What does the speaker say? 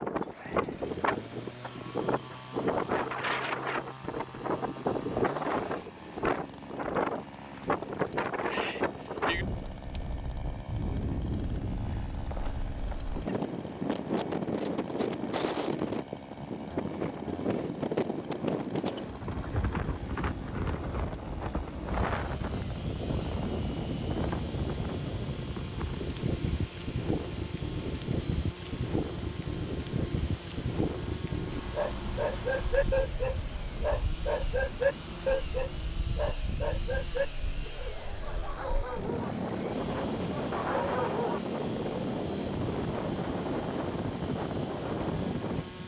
(no speech)